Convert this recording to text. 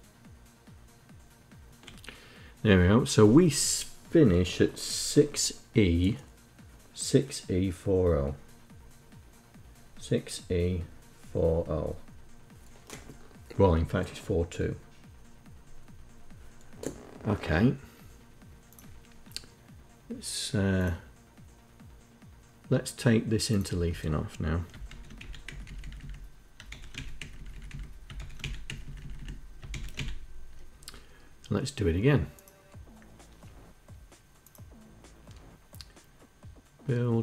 There we go. So we finish at 6E40. 6E40. Well, in fact, it's 42. Okay. Let's take this interleafing off now. Let's do it again. Build